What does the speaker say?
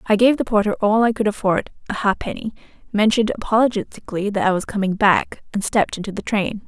I gave the porter all I could afford, a halfpenny, mentioned apologetically that I was coming back, and stepped into the train.